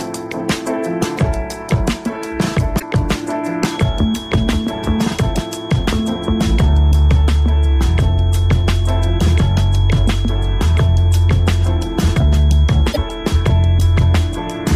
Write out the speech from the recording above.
(no speech)